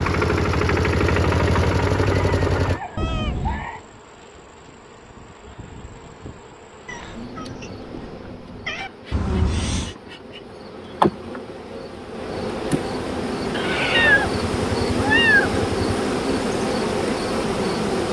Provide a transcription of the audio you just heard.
(no speech)